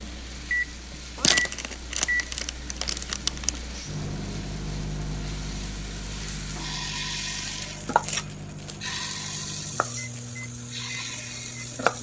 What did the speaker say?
(no speech)